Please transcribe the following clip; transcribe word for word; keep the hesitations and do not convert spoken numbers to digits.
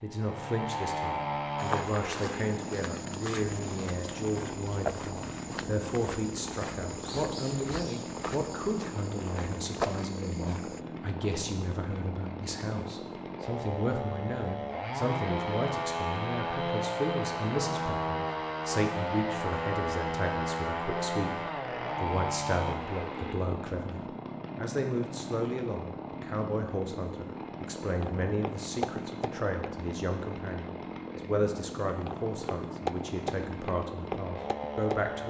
They did not flinch this time. With a rush, they came together, rearing in the air, jaws wide apart. Their forefeet struck out. What underlay? What could underlay her surprising remark? I guess you never heard about this house. Something worth my knowing. Something which might explain Mayor Packard's fears and Missus Packard. Satan reached for the head of his antagonist with a quick sweep. The white stallion blocked the blow cleverly. As they moved slowly along, the cowboy horse hunter explained many of the secrets of the trail to his young companion, as well as describing horse hunts in which he had taken part in the past. Go back to